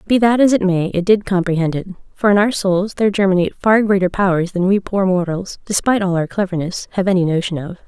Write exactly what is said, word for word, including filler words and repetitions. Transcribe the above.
Be that as it may, it did comprehend it. For in our souls there germinate far greater powers than we poor mortals, despite all our cleverness, have any notion of.